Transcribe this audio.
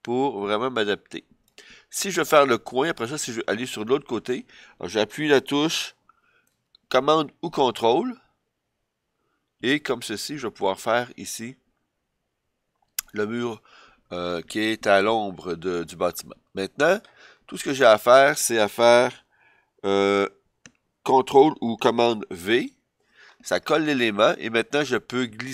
pour vraiment m'adapter. Si je veux faire le coin, après ça, si je veux aller sur l'autre côté, j'appuie la touche commande ou contrôle. Et comme ceci, je vais pouvoir faire ici le mur qui est à l'ombre du bâtiment. Maintenant, tout ce que j'ai à faire, c'est à faire contrôle ou commande V. Ça colle l'élément et maintenant, je peux glisser